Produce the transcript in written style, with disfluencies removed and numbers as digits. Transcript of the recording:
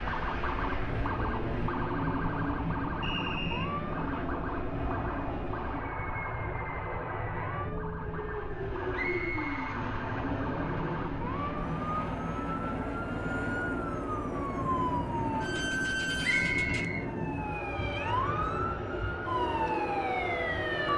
(no speech)